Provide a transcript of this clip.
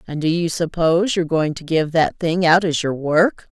And do you suppose you're going to give that thing out as your work?